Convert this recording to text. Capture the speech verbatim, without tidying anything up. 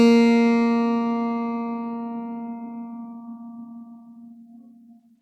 (no speech)